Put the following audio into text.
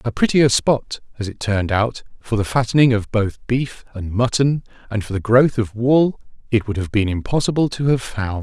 A prettier spot, as it turned out, for the fattening of both beef and mutton, and for the growth of wool, it would have been impossible to have found.